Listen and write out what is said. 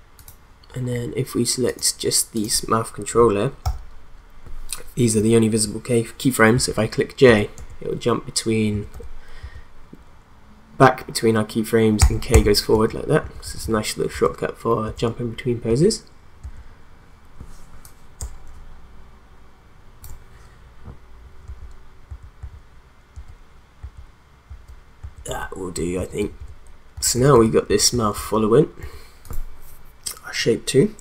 And then if we select just this mouth controller, these are the only visible keyframes. If I click J, it will jump back between our keyframes, and K goes forward like that. So it's a nice little shortcut for jumping between poses. That will do, I think. So now we've got this mouth following our shape 2.